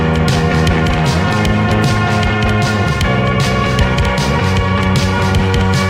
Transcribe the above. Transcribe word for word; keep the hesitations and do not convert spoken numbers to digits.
(no speech)